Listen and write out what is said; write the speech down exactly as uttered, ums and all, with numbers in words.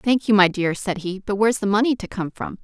"Thank you, my dear," said he, "but where's the money to come from?"